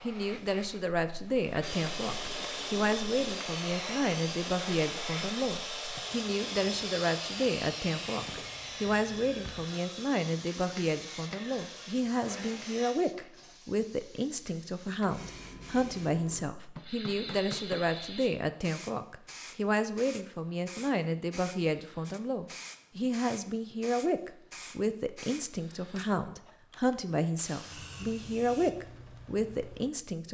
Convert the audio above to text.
He knew that I should arrive today at 10 o'clock. He was waiting for me at 9 at the Barrière de Fontainebleau. He knew that I should arrive today at 10 o'clock. He was waiting for me at 9 at the Barrière de Fontainebleau. He has been here a week, with the instinct of a hound, hunting by himself. He knew that I should arrive today at 10 o'clock. He was waiting for me at 9 at the Barrière de Fontainebleau. He has been here a week, with the instinct of a hound, hunting by himself. Been here a week, with the instinct